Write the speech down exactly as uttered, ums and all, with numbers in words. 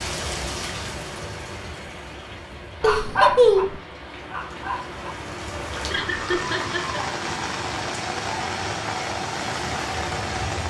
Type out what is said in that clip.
(no speech)